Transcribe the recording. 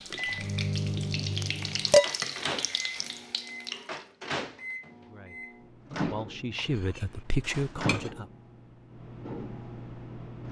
While she shivered at the picture conjured up.